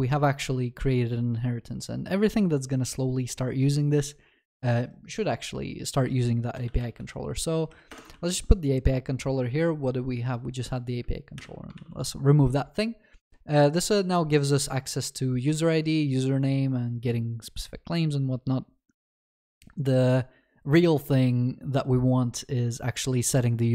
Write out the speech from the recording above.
we have actually created an inheritance, and everything that's going to slowly start using this should actually start using that API controller. So let's just put the API controller here. What do we have? We just had the API controller. Let's remove that thing. This now gives us access to user ID, username, and getting specific claims and whatnot. The real thing that we want is actually setting the